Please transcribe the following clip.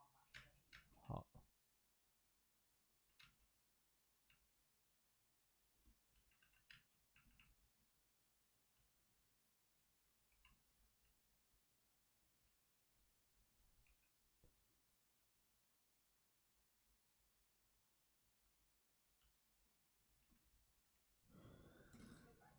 好，